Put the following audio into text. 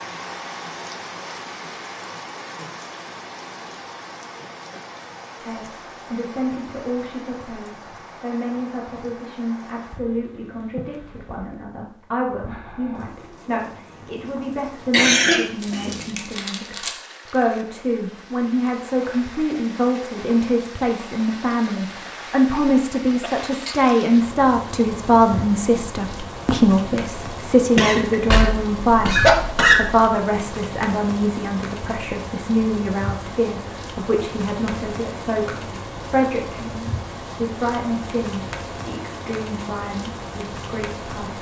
Ted, and assented to all she proposed, though many of her propositions absolutely contradicted one another. "I will. You might. No, it would be better for no decision we make, Mr. Wright. Go, too, when he had so completely vaulted into his place in the family, and promised to be such a stay and staff to his father and sister." Thinking of this, sitting over the drawing-room fire, her father restless and uneasy under the pressure of this newly aroused fear, of which he had not as yet spoken, Frederick came in, his brightness dimmed, the extreme violence of his grief past.